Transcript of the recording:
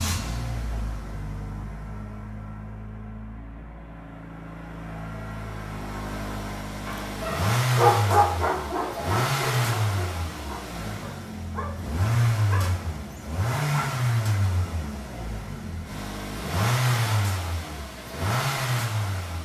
(no speech)